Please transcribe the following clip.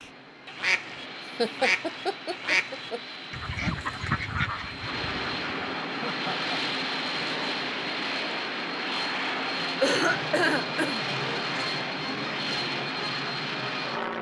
(no speech)